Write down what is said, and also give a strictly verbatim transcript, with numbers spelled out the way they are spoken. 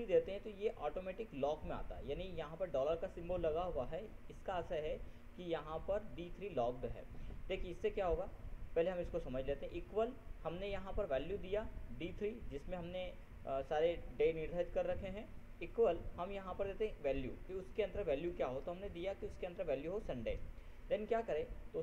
देते हैं तो ये ऑटोमेटिक लॉक में आता है, यानी यहाँ पर डॉलर का सिंबल लगा हुआ है, इसका ऐसा है कि यहाँ पर डी थ्री लॉक्ड है। देखिए इससे क्या होगा, पहले हम इसको समझ लेते हैं। इक्वल हमने यहाँ पर वैल्यू दिया डी थ्री जिसमें हमने आ, सारे डे निर्धारित कर रखे हैं। इक्वल हम यहाँ पर देते हैं वैल्यू कि उसके अंदर वैल्यू क्या हो, तो हमने दिया कि उसके अंदर वैल्यू हो संडे। देन क्या करें तो